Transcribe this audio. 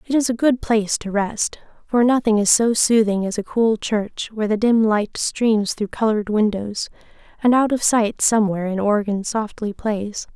It is a good place to rest, for nothing is so soothing as a cool church where the dim light streams through colored windows, and out of sight somewhere an organ softly plays.